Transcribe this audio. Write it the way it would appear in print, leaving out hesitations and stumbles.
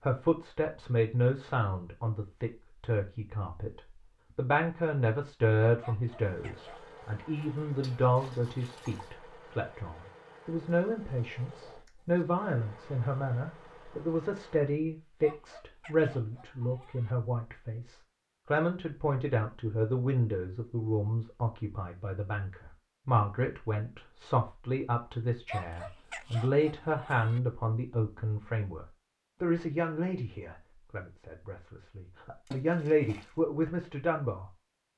Her footsteps made no sound on the thick Turkey carpet. The banker never stirred from his doze, and even the dog at his feet slept on. There was no impatience, no violence in her manner, but there was a steady, fixed, resolute look in her white face. Clement had pointed out to her the windows of the rooms occupied by the banker. Margaret went softly up to this chair and laid her hand upon the oaken framework. "There is a young lady here," Clement said breathlessly. "A young lady with Mr. Dunbar."